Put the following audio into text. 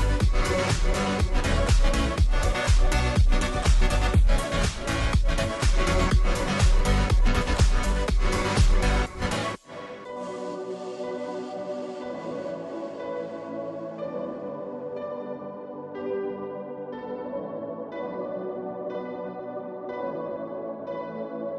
(no speech)